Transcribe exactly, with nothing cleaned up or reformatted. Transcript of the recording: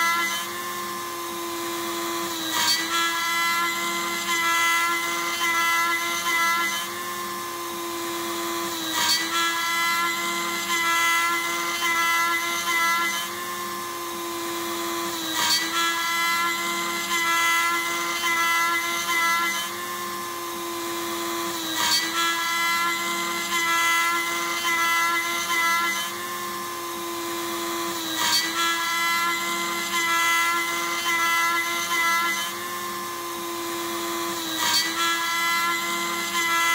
(no speech)